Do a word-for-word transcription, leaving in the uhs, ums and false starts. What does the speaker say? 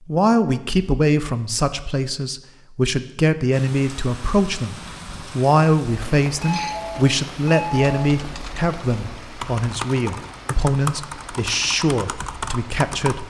While we keep away from such places, we should get the enemy to approach them. While we face them, we should let the enemy have them on his wheel. Opponents is sure to be captured